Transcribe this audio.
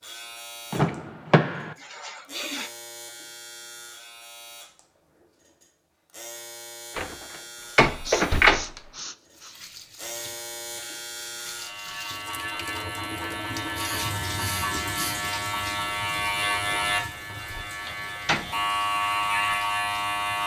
(no speech)